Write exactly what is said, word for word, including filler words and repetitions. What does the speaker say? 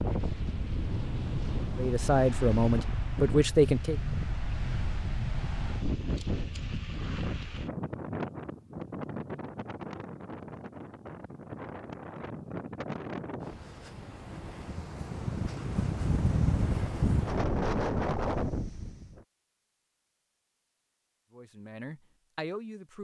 laid aside for a moment, but which they can take. Voice and manner. I owe you the proof.